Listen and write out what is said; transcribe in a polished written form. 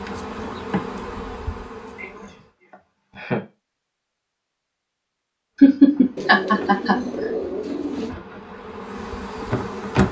(no speech)